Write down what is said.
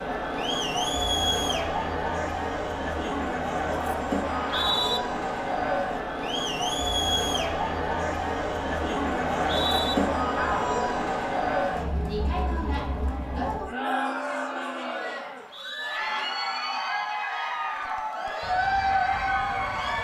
(no speech)